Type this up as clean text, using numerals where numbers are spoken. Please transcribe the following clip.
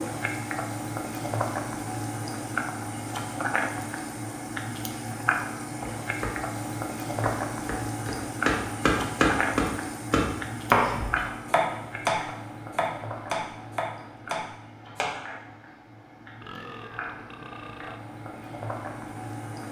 (no speech)